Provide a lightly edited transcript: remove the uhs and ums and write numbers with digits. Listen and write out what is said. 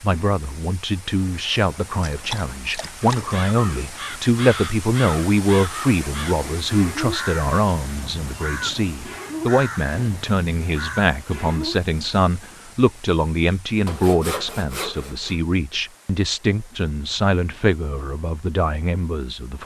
My brother wanted to shout the cry of challenge, one cry only, to let the people know we were freedom robbers who trusted our arms and the great sea. The white man, turning his back upon the setting sun, looked along the empty and broad expanse of the sea reach, indistinct and silent figure above the dying embers of the